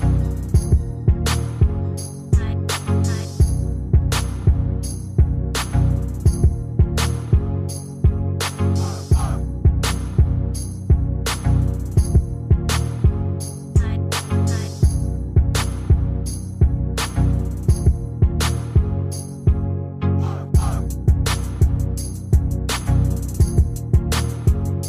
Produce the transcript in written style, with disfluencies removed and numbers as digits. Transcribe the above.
(no speech)